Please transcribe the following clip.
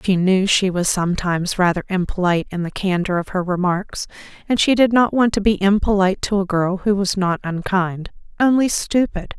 He knew she was sometimes rather impolite in the candor of her remarks, and she did not want to be impolite to a girl who was not unkind, only stupid.